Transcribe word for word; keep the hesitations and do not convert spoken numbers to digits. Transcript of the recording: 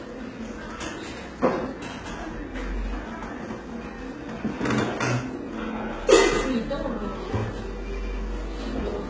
(no speech)